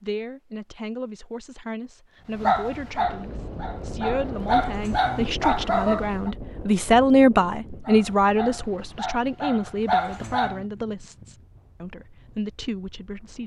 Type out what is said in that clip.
There, in a tangle of his horse's harness and of embroidered trappings, Sieur de la Montaigne lay stretched upon the ground, with his saddle nearby, and his riderless horse was trotting aimlessly about at the farther end of the lists, than the two which had preceded.